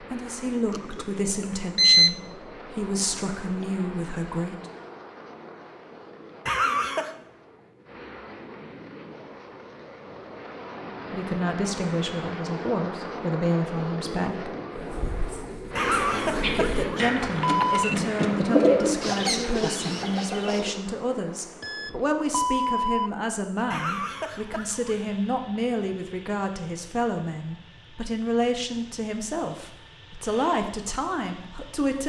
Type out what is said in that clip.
And as he looked with this intention, he was struck anew with her great. He could not distinguish whether it was a horse or the bailiff on horseback. Gentleman is a term that only describes a person in his relation to others. But when we speak of him as a man, we consider him not merely with regard to his fellow men, but in relation to himself, to life, to time, to eternity.